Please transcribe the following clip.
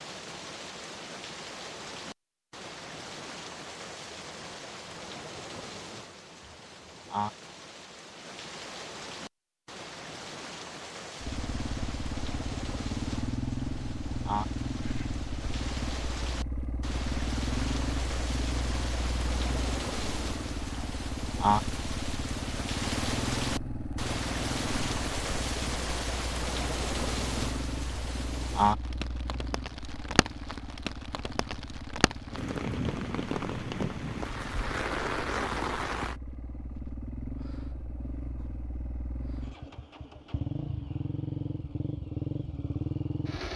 (no speech)